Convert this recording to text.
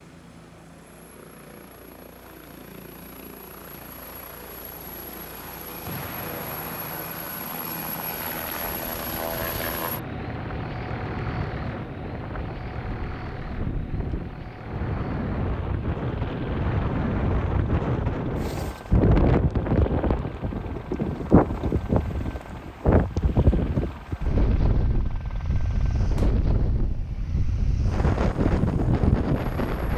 (no speech)